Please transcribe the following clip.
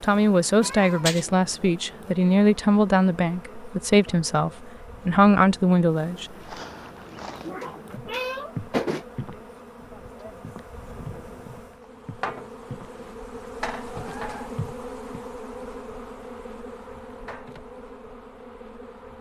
Tommy was so staggered by this last speech that he nearly tumbled down the bank, but saved himself, and hung onto the window ledge.